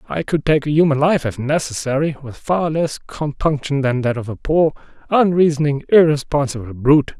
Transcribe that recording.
I could take a human life if necessary, with far less compunction than that of a poor, unreasoning, irresponsible brute.